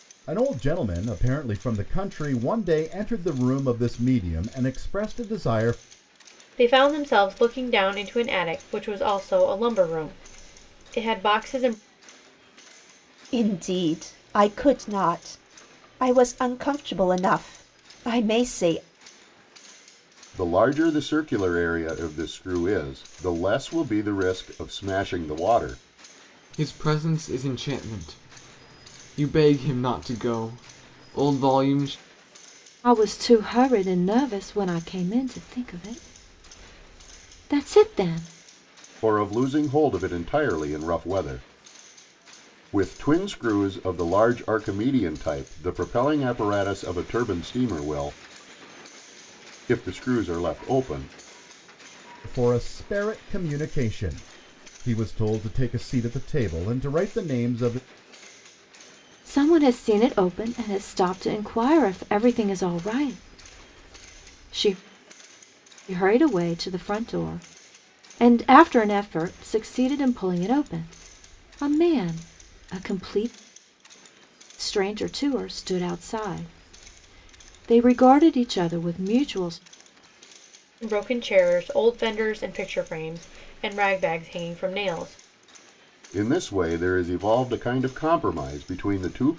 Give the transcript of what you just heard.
An old gentleman, apparently from the country, one day entered the room of this medium and expressed a desire. They found themselves looking down into an attic, which was also a lumber room. It had boxes and... Indeed, I could not. I was uncomfortable enough, I may say. The larger the circular area of this screw is, the less will be the risk of smashing the water. His presence is enchantment. You beg him not to go. Old volumes. I was too hurried and nervous when I came in to think of it. That's it then. Or of losing hold of it entirely in rough weather. With twin screws of the large Archimedean type, the propelling apparatus of a turbine steamer will, if the screws are left open, for a spirit communication. He was told to take a seat at the table and to write the names of... Someone has seen it open and has stopped to inquire if everything is all right. She hurried away to the front door, and after an effort succeeded in pulling it open. A man, a complete stranger to her, stood outside. They regarded each other with mutual... broken chairs, old fenders and picture frames, and rag bags hanging from nails. In this way there is evolved a kind of compromise between the two